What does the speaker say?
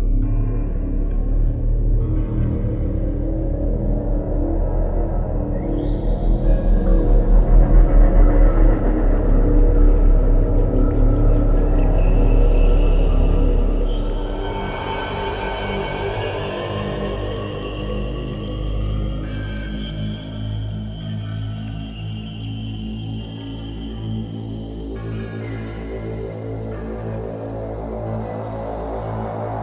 (no speech)